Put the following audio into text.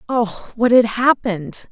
Oh, what had happened?